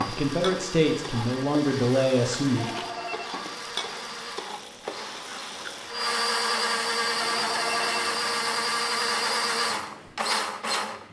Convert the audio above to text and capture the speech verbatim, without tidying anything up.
Confederate states can no longer delay a siege.